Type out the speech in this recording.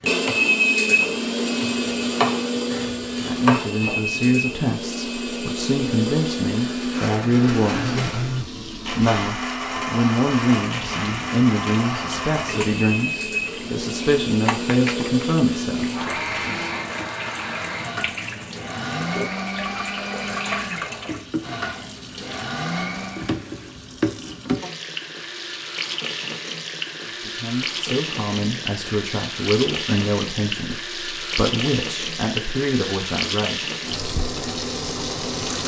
I entered into a series of tests, which soon convinced me that I really was. Now, when one dreams, and in the dream suspects that he dreams, the suspicion never fails to confirm itself. Become so common as to attract little or no attention, but which, at the period of which I write,